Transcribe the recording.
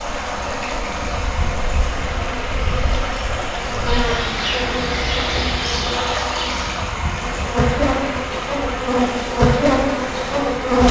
(no speech)